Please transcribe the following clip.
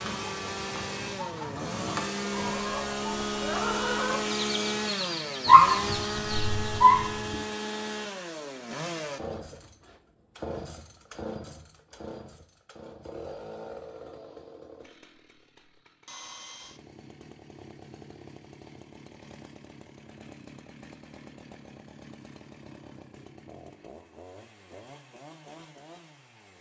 (no speech)